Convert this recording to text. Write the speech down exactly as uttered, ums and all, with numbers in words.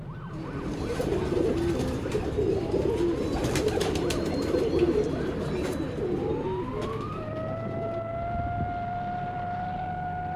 (no speech)